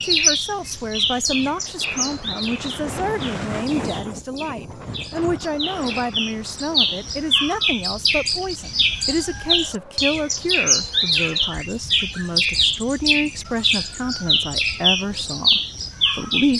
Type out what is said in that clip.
She herself swears by some noxious compound which is asserted named Daddy's Delight, and which I know by the mere smell of it, it is nothing else but poison. It is a case of kill or cure, observed Pybus, with the most extraordinary expression of countenance I ever saw. The least